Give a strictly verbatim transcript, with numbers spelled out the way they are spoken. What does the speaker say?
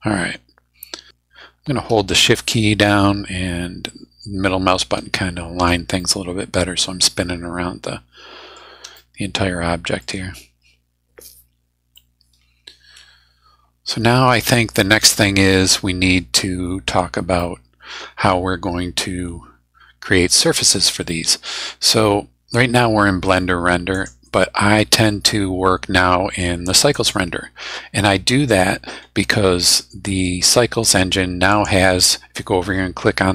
All right, I'm going to hold the shift key down and middle mouse button kind of align things a little bit better, so I'm spinning around the, the entire object here. So now I think the next thing is we need to talk about how we're going to create surfaces for these. So right now we're in Blender Render, but I tend to work now in the Cycles render. And I do that because the Cycles engine now has, if you go over here and click on